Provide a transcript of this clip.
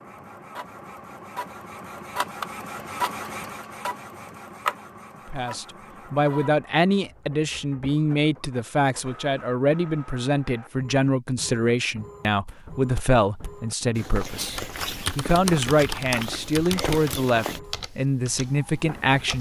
Passed, but without any addition being made to the facts which had already been presented for general consideration. Now, with a fell and steady purpose, he found his right hand stealing towards the left in the significant action